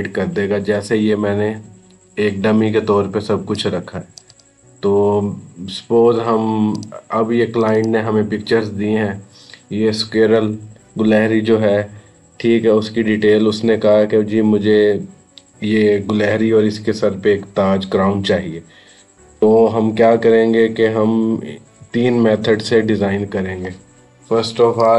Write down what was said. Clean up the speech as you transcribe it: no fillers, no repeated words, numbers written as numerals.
कर देगा। जैसे ये मैंने एक डमी के तौर पे सब कुछ रखा है, तो सपोज हम अब ये क्लाइंट ने हमें पिक्चर्स दी हैं, ये स्क्वेरल गुलहरी जो है, ठीक है, उसकी डिटेल उसने कहा कि जी मुझे ये गुलहरी और इसके सर पे एक ताज क्राउन चाहिए। तो हम क्या करेंगे कि हम 3 मेथड से डिज़ाइन करेंगे। First of all